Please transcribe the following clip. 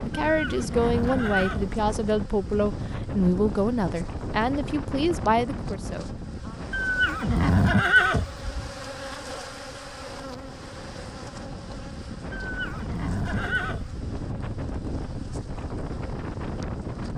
The carriage is going one way to the Piazza del Popolo, and we will go another. And, if you please, by the Corso.